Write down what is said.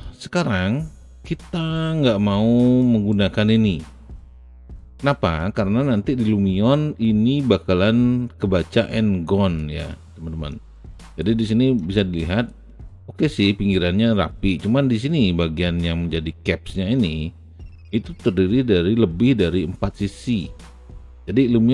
sekarang kita nggak mau menggunakan ini. Kenapa? Karena nanti di Lumion ini bakalan kebaca and gone ya teman-teman. Jadi di sini bisa dilihat, oke sih pinggirannya rapi, cuman di sini bagian yang menjadi capsnya ini itu terdiri dari lebih dari 4 sisi. Jadi Lumion